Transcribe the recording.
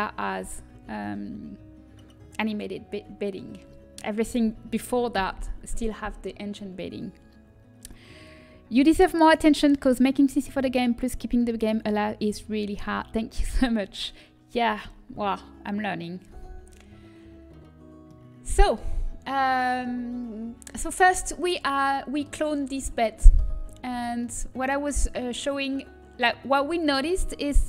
as animated bedding. Everything before that still have the ancient bedding. You deserve more attention because making CC for the game plus keeping the game alive is really hard. Thank you so much. Yeah, wow, I'm learning. So, so first we cloned this bed, and what I was showing, like what we noticed is